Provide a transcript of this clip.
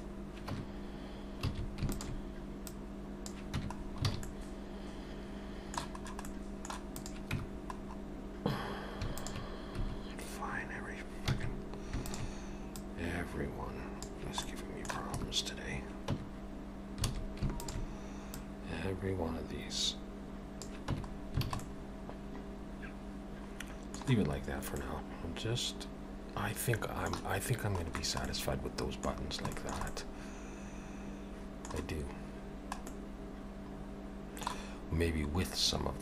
Everyone is giving me problems today. Every one of these. Leave it like that for now. I think I'm going to be satisfied with those buttons like that. I do. Maybe with some of